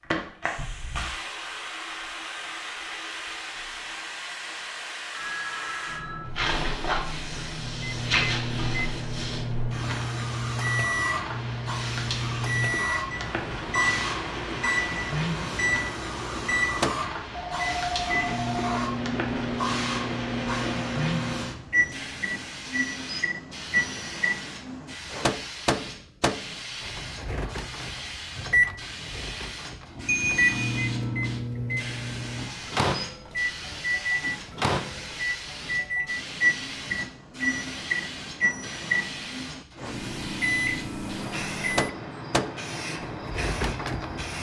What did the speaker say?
(no speech)